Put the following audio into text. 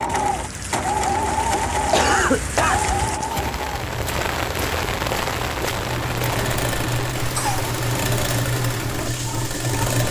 (no speech)